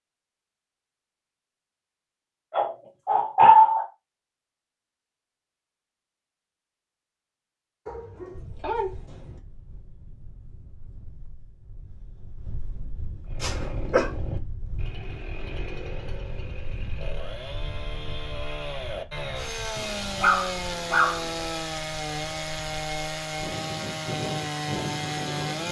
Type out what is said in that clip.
Come on.